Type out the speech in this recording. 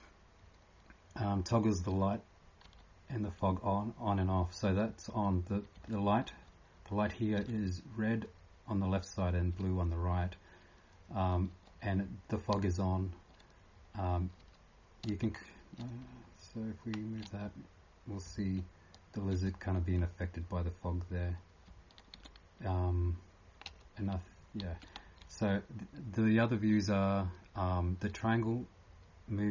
toggles the light and the fog on and off. So that's on. The light here is red on the left side and blue on the right, and the fog is on. You can so if we move that, we'll see the lizard kind of being affected by the fog there. So the other views are the triangle